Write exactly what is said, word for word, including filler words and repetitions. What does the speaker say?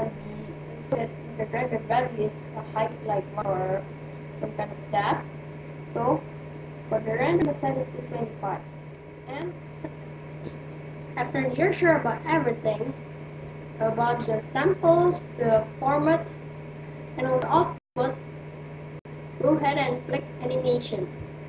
the, the dragon barrel is a height like one or some kind of that. So for the random I set it to twenty-five. And after you're sure about everything, about the samples, the format, and all the output, go ahead and click animation.